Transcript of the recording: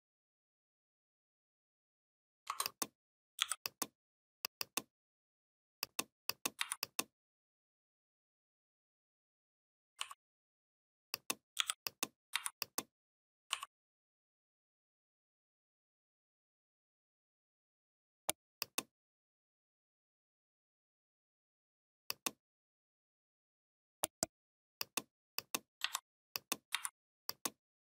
(no speech)